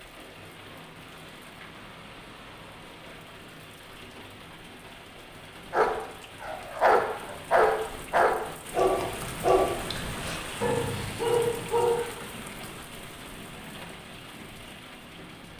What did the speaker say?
(no speech)